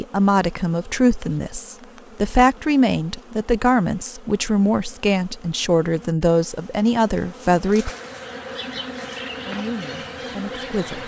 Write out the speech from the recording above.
a modicum of truth in this. The fact remained that the garments, which were more scant and shorter than those of any other feathery and exquisite,